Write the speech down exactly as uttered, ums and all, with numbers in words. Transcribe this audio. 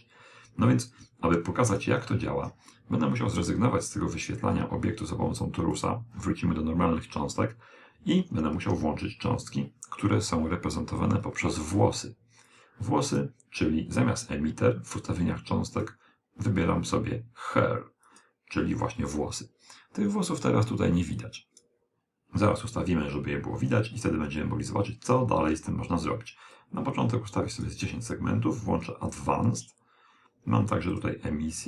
No więc, aby pokazać, jak to działa, będę musiał zrezygnować z tego wyświetlania obiektu za pomocą torusa, wrócimy do normalnych cząstek i będę musiał włączyć cząstki, które są reprezentowane poprzez włosy. Włosy, czyli zamiast emiter w ustawieniach cząstek wybieram sobie hair, czyli właśnie włosy. Tych włosów teraz tutaj nie widać. Zaraz ustawimy, żeby je było widać i wtedy będziemy mogli zobaczyć, co dalej z tym można zrobić. Na początek ustawię sobie z dziesięć segmentów, włączę Advanced. Mam także tutaj emisję.